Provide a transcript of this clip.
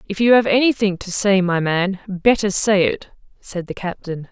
"If you have anything to say, my man, better say it," said the captain.